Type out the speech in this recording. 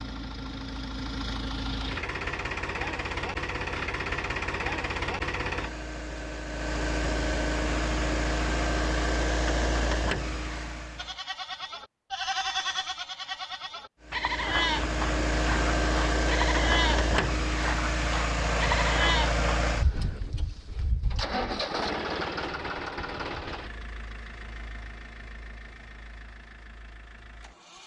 (no speech)